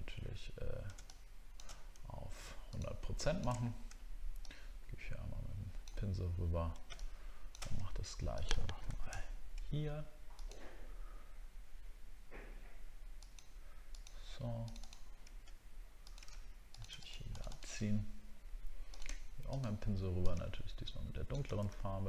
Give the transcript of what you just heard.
natürlich auf 100% machen. Gehe ich hier einmal mit dem Pinsel rüber und mache das gleiche nochmal hier. So. Natürlich hier wieder abziehen. Auch mit dem Pinsel rüber, natürlich diesmal mit der dunkleren Farbe.